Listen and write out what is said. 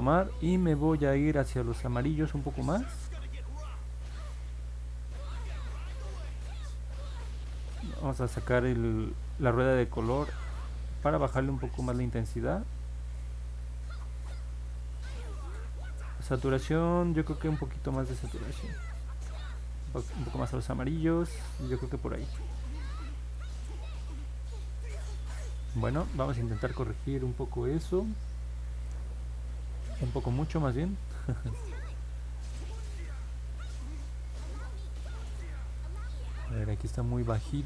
Y me voy a ir hacia los amarillos un poco más. Vamos a sacar la rueda de color para bajarle un poco más la intensidad. Saturación, yo creo que un poquito más de saturación. Un poco más a los amarillos, yo creo que por ahí. Bueno, vamos a intentar corregir un poco eso. Un poco mucho más bien. A ver, aquí está muy bajito.